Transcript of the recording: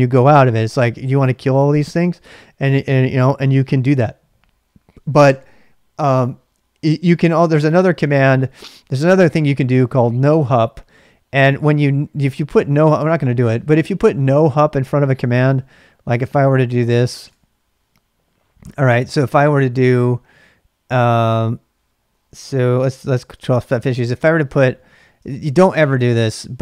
You go out of it. It's like, you want to kill all these things, and you know, and you can do that. But you can. There's another command. There's another thing you can do called no-hup. And if you put no, I'm not going to do it, but if you put no-hup in front of a command, like if I were to do this, all right. So if I were to do, so let's control fat fishes. If I were to put, you don't ever do this,